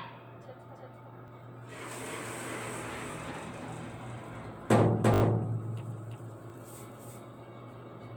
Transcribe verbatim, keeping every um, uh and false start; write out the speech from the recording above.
(no speech)